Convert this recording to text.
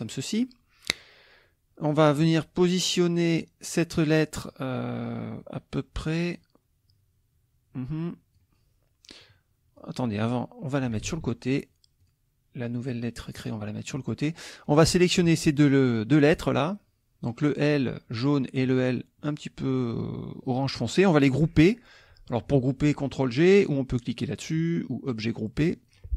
comme ceci. On va venir positionner cette lettre à peu près... Attendez, avant, on va la mettre sur le côté. La nouvelle lettre créée, on va la mettre sur le côté. On va sélectionner ces deux lettres là. Donc le L jaune et le L un petit peu orange foncé. On va les grouper. Alors pour grouper, CTRL G, ou on peut cliquer là-dessus, ou objet groupé.